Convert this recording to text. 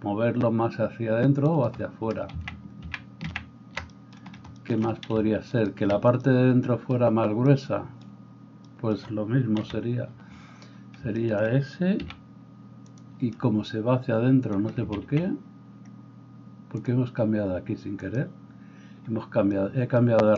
moverlo más hacia adentro o hacia afuera. ¿Qué más podría ser? ¿Que la parte de dentro fuera más gruesa? Pues lo mismo sería ese. Y como se va hacia adentro, no sé por qué. Porque hemos cambiado aquí sin querer. He cambiado de